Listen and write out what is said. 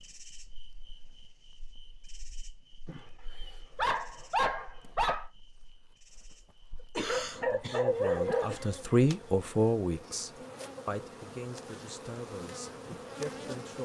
After 3 or 4 weeks, fight against the disturbance, get control.